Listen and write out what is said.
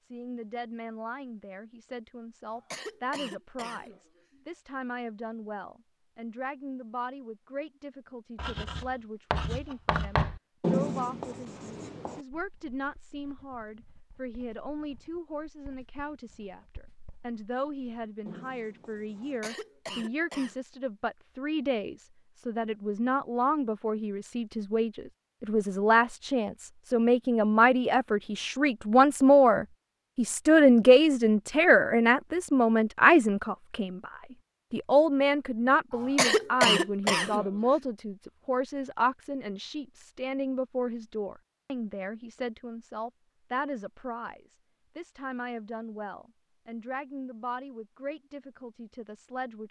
Seeing the dead man lying there, he said to himself, "That is a prize. This time I have done well." And dragging the body with great difficulty to the sledge which was waiting for him, drove off with his mule. His work did not seem hard, for he had only 2 horses and a cow to see after. And though he had been hired for a year, the year consisted of but 3 days, so that it was not long before he received his wages. It was his last chance, so making a mighty effort, he shrieked once more. He stood and gazed in terror, and at this moment Eisenkopf came by. The old man could not believe his eyes when he saw the multitudes of horses, oxen, and sheep standing before his door. Lying there, he said to himself, "That is a prize. This time I have done well." And dragging the body with great difficulty to the sledge which